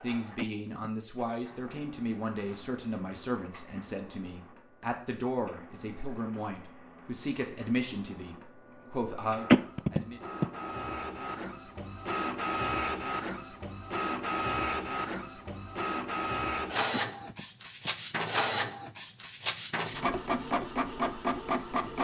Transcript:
Things being on this wise, there came to me one day certain of my servants, and said to me, At the door is a pilgrim wight, who seeketh admission to thee. Quoth I, Admit.